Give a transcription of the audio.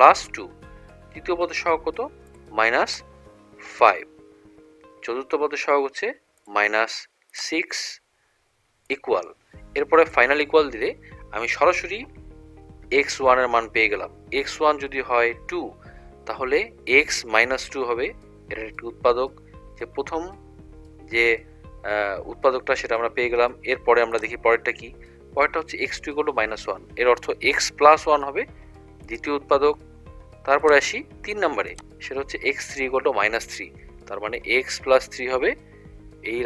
+2, তৃতীয় পদের সহগ কত -5, চতুর্থ পদের সহগ হচ্ছে -6 ইকুয়াল, এরপরে ফাইনাল ইকুয়াল দিলে আমি সরাসরি x1 এর মান পেয়ে গেলাম। x1 যদি হয় 2 তাহলে x - 2 হবে, এর একটি উৎপাদক, যে প্রথম যে উৎপাদকটা সেটা আমরা পেয়ে গেলাম। এরপরে আমরা দেখি পরেরটা কি, পরেরটা হচ্ছে x2 = -1, এর অর্থ x + 1 হবে দ্বিতীয় উৎপাদক। তারপরে আসি 3 নম্বরে, সেটা হচ্ছে x3 = -3, তার মানে x + 3 হবে এই